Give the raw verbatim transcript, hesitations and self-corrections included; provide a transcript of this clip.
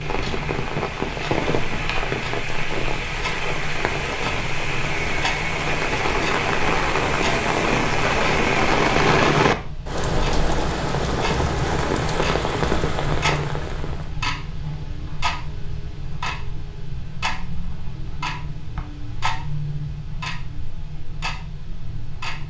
(no speech)